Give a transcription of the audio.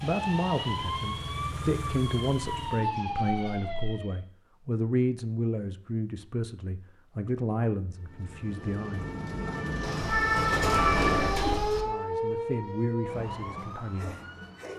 About a mile from Peckham, Dick came to one such break in the plain line of causeway, where the reeds and willows grew dispersedly like little islands and confused the eye. And the thin, weary face of his companion